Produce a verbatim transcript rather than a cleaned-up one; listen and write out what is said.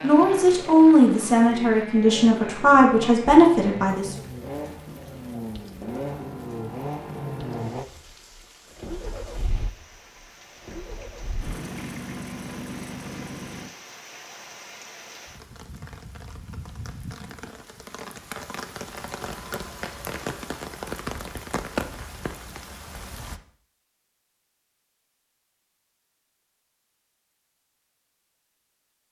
Nor is it only the sanitary condition of a tribe which has benefited by this rule.